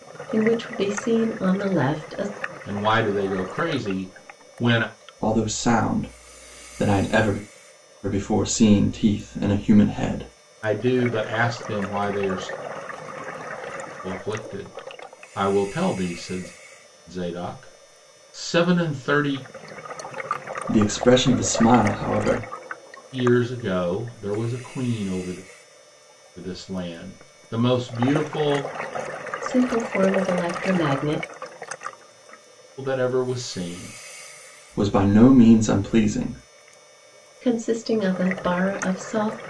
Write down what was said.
in which would be seen on the left. And why do they go crazy when although sound that I'd ever before seen teeth in a human head? I do but ask them why they are afflicted. I will tell thee, said Zadok. 37. The expression of the smile, however. Years ago, there was a queen over this land. The most beautiful, simple form of electromagnet that ever was seen. Was by no means unpleasing. Consisting of a bar of soft